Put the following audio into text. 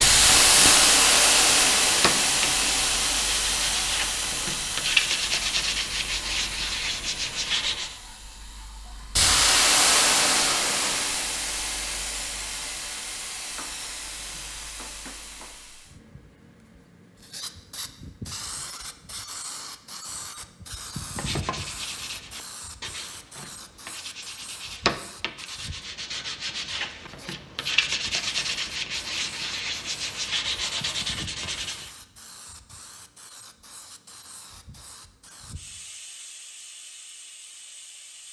(no speech)